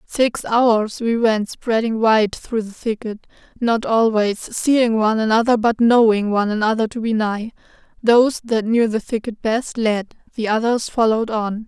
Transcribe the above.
6 hours we went spreading wide through the thicket, not always seeing one another but knowing one another to be nigh. Those that knew the thicket best led, the others followed on.